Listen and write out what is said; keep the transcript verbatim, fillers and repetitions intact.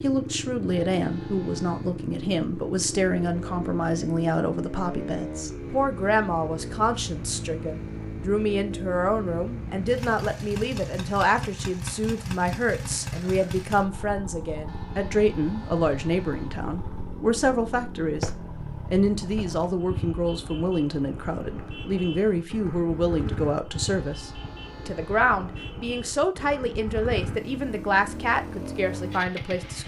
He looked shrewdly at Anne, who was not looking at him, but was staring uncompromisingly out over the poppy beds. Poor Grandma was conscience-stricken, drew me into her own room, and did not let me leave it until after she had soothed my hurts, and we had become friends again. At Drayton, a large neighboring town, were several factories, and into these all the working girls from Willington had crowded, leaving very few who were willing to go out to service. To the ground, being so tightly interlaced that even the glass cat could scarcely find a place to